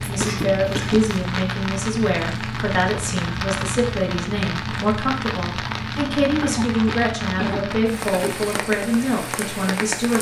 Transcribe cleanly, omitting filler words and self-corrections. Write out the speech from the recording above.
Mrs. Barrett was busy in making Mrs. Ware, for that it seemed was the sick lady's name, more comfortable, and Katy was feeding Gretchen out of a big bowl full of bread and milk which one of the stewards